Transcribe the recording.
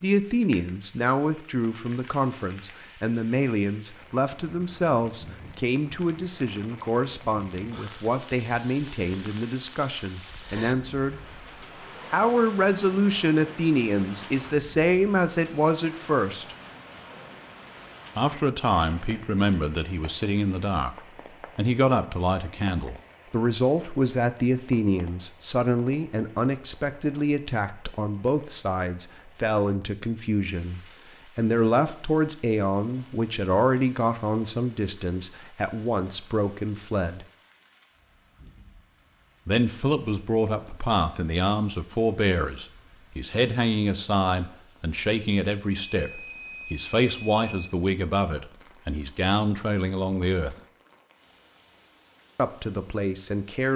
The Athenians now withdrew from the conference, and the Melians, left to themselves, came to a decision corresponding with what they had maintained in the discussion, and answered, "Our resolution, Athenians, is the same as it was at first." After a time, Pete remembered that he was sitting in the dark, and he got up to light a candle. The result was that the Athenians, suddenly and unexpectedly attacked on both sides, fell into confusion, and their left towards Eion, which had already got on some distance, at once broke and fled. Then Philip was brought up the path in the arms of 4 bearers, his head hanging aside and shaking at every step, his face white as the wig above it, and his gown trailing along the earth. Up to the place and cared